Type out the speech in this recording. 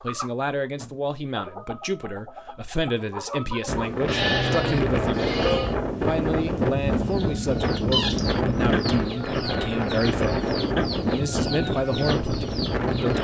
Placing a ladder against the wall, he mounted, but Jupiter, offended at this impious language, struck him with a thunderbolt. Finally, the land, formerly subject to overthrow, but now redeemed, became very firm. And this is meant by the Horn of Plenty. Built